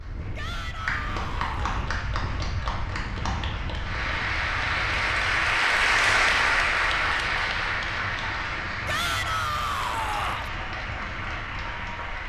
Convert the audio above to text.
(no speech)